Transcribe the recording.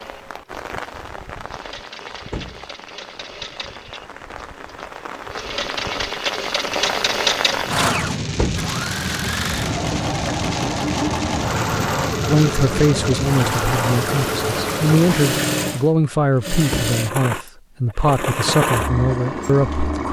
Her face was almost without any consciousness. When we entered, a glowing fire of peat was on the hearth, and the pot with the supper hung over it.